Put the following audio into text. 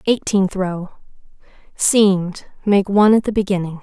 18th row. Seamed, make 1 at the beginning.